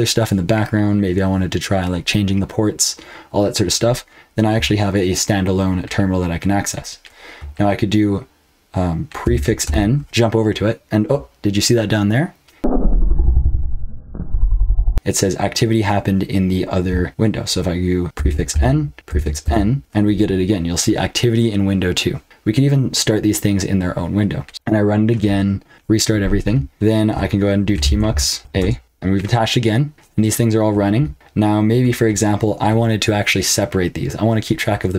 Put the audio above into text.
stuff in the background, maybe I wanted to try like changing the ports, all that sort of stuff, then I actually have a standalone terminal that I can access. Now I could do prefix n, jump over to it, and oh, did you see that down there? It says activity happened in the other window. So if I do prefix n, and we get it again, you'll see activity in window 2. We can even start these things in their own window. And I run it again, restart everything. Then I can go ahead and do tmux a, and we've attached again, and these things are all running. Now, maybe for example, I wanted to actually separate these. I want to keep track of